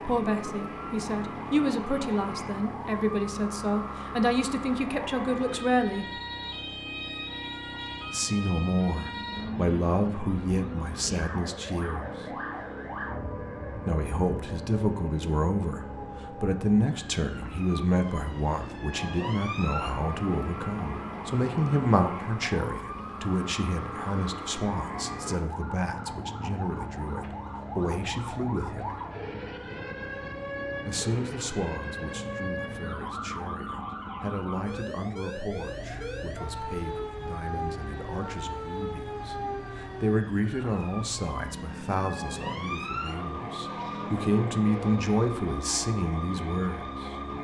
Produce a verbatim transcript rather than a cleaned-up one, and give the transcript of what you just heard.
Poor Bessie, he said. You was a pretty lass then, everybody said so, and I used to think you kept your good looks rarely. See no more, my love who yet my sadness cheers. Now he hoped his difficulties were over, but at the next turning he was met by warmth which he did not know how to overcome. So making him mount her chariot, to which she had harnessed swans instead of the bats which generally drew it, away she flew with him. As soon as the swans which drew the fairy's chariot had alighted under a porch, which was paved with diamonds and had arches of rubies, they were greeted on all sides by thousands of beautiful maidens, who came to meet them joyfully, singing these words.